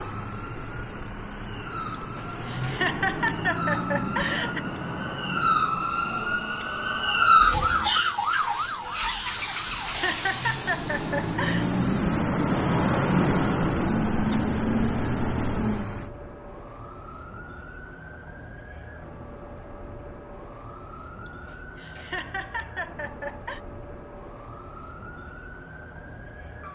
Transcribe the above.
(no speech)